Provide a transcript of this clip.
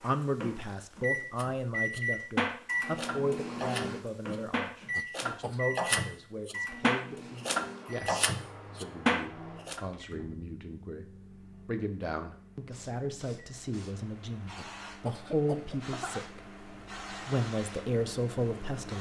Onward we passed, both I and my conductor, up o'er the crag above another arch, which moat covers where it is paved with heath. Yes, said Review, answering the mute inquiry. Bring him down. A sadder sight to see was in a ginger, the whole people sick. When was the air so full of pestilence?